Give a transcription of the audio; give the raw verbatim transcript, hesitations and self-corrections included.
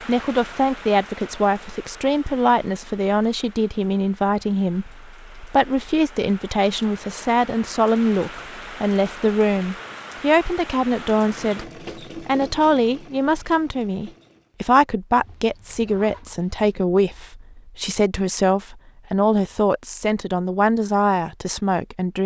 Nekhludoff thanked the advocate's wife with extreme politeness for the honour she did him in inviting him, but refused the invitation with a sad and solemn look, and left the room. He opened the cabinet door and said, "Anatole, you must come to me." "If I could but get cigarettes and take a whiff," she said to herself, and all her thoughts centred on the one desire to smoke and drink.